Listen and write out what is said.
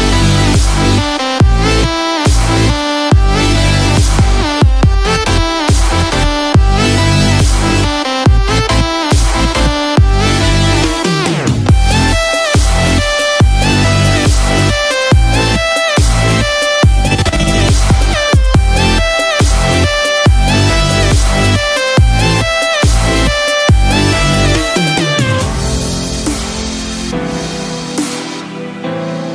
(no speech)